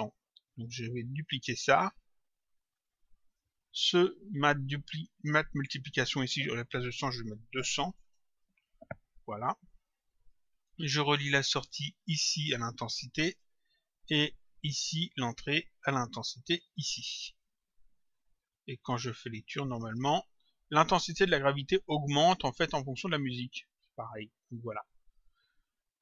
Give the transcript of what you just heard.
Donc je vais dupliquer ça. Ce mat multiplication ici, à la place de 100, je vais mettre 200. Voilà. Je relie la sortie ici à l'intensité et ici l'entrée à l'intensité ici. Et quand je fais lecture, normalement, l'intensité de la gravité augmente en fait en fonction de la musique. Pareil. Donc voilà.